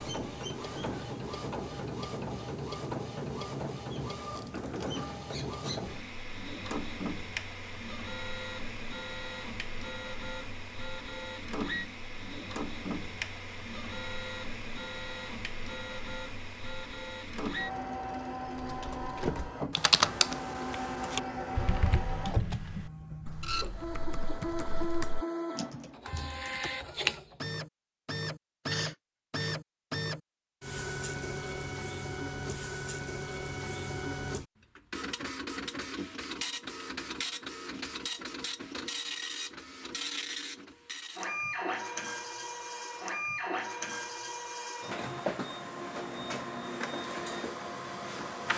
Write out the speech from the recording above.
(no speech)